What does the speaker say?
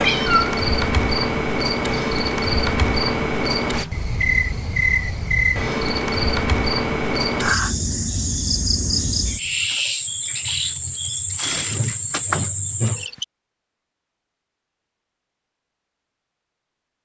(no speech)